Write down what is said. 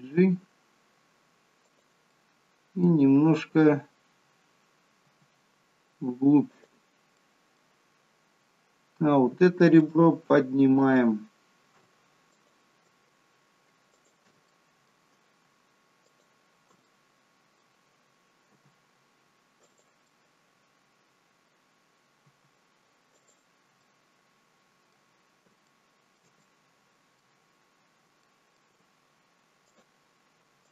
G. И немножко вглубь. А вот это ребро поднимаем.